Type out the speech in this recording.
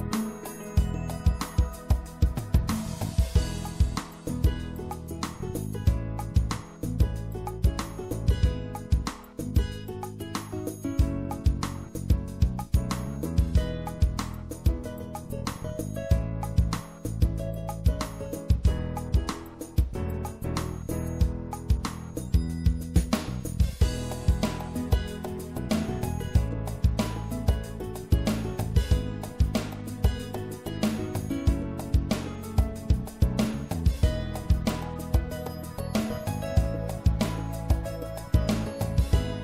(no speech)